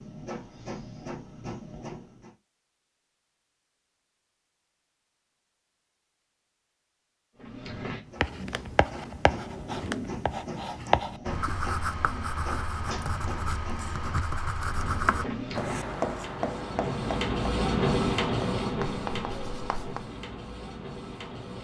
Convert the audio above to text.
(no speech)